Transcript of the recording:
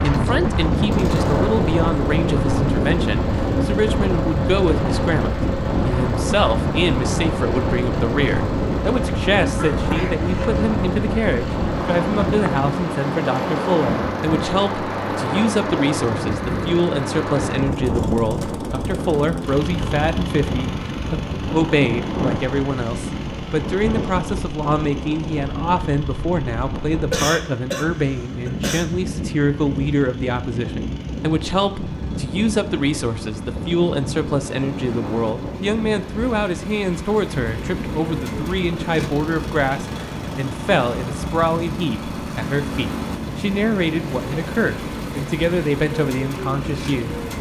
in front and keeping just a little beyond the range of his intervention, Sir Richmond would go with Miss Grammont. Himself and Miss Seyfried would bring up the rear. "That would suggest," said she, "that we put him into the carriage, drive him up to the house, and send for Dr. Fuller, and which help to use up the resources, the fuel and surplus energy of the world." Dr. Fuller, rosy, fat, and 50, obeyed like everyone else. But during the process of lawmaking, he had often, before now, played the part of an urbane and gently satirical leader of the opposition, and which helped to use up the resources, the fuel and surplus energy of the world. The young man threw out his hands towards her, tripped over the 3-inch-high border of grass, and fell in a sprawling heap at her feet. She narrated what had occurred, and together they bent over the unconscious youth.